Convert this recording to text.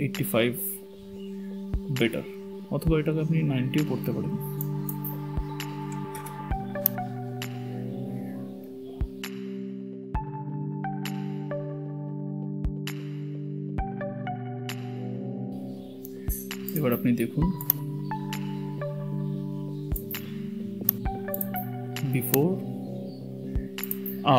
85 better, অথবা এটাকে আপনি 90ও করতে পারেন। এবার আপনি দেখুন বিফোর